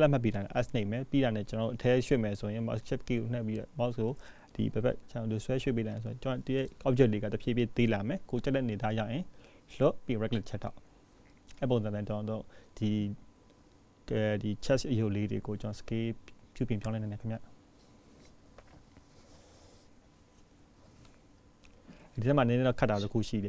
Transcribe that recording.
လက်မှတ်ပေးတာ S နိုင်မယ်ပြီးတာနဲ့ကျွန်တော်အထဲရွှေ့မယ်ဆိုရင် mouse shift key ကိုနှိပ်ပြီး mouse ကိုဒီဘက်ကျွန်တော်တို့ဆွဲရွှေ့ပေးတယ်ဆိုတော့ကျွန်တော်ဒီ object လေးကတဖြည်းဖြည်းသေးလာမယ်ကိုချက်တဲ့နေသားရရင်လွတ်ပြီး right click ချက်တော့အဲ့ပုံစံနဲ့ကျွန်တော်တို့ဒီ chest အယုတ်လေးတွေကိုကျွန်တော် scale ပြုပြင်ပြောင်းလဲနေတယ်ခင်ဗျဒီထဲမှာနည်းနည်းတော့ခတ်တာတစ်ခုရှိတယ်